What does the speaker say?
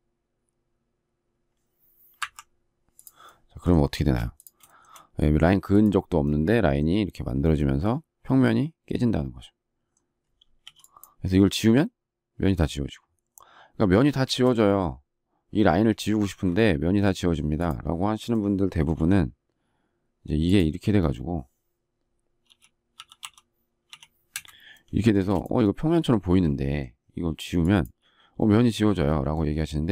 자, 그러면 어떻게 되나요? 라인 그은 적도 없는데 라인이 이렇게 만들어지면서 평면이 깨진다는 거죠. 그래서 이걸 지우면 면이 다 지워지고, 그러니까 면이 다 지워져요. 이 라인을 지우고 싶은데 면이 다 지워집니다 라고 하시는 분들 대부분은 이제 이게 이렇게 돼 가지고 이렇게 돼서 이거 평면처럼 보이는데 이거 지우면 면이 지워져요 라고 얘기하시는데,